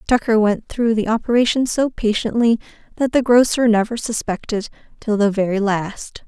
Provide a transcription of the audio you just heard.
Tucker went through the operation so patiently that the grocer never suspected till the very last.